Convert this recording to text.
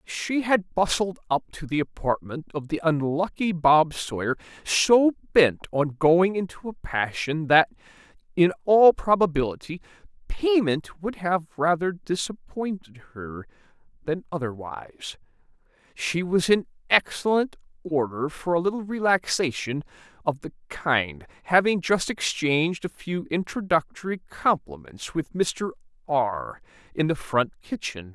She had bustled up to the apartment of the unlucky Bob Sawyer so bent on going into a passion that, in all probability, payment would have rather disappointed her than otherwise. She was in excellent order for a little relaxation of the kind, having just exchanged a few introductory compliments with Mr. R. in the front kitchen,